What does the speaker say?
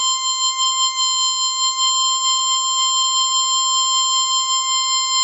(no speech)